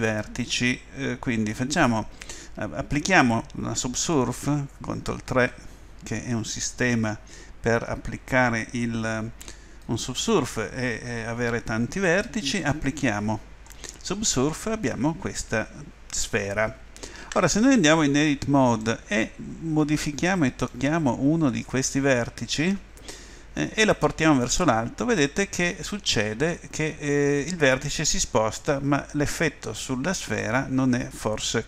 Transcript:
vertici, quindi applichiamo la Subsurf Ctrl 3, che è un sistema per applicare un Subsurf e avere tanti vertici. Applichiamo Subsurf, abbiamo questa sfera. Ora, se noi andiamo in Edit Mode e modifichiamo e tocchiamo uno di questi vertici e la portiamo verso l'alto, vedete che succede che il vertice si sposta, ma l'effetto sulla sfera non è forse